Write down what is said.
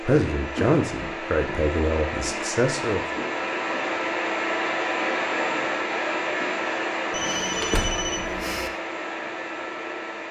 President Johnson, cried Paganel, the successor of...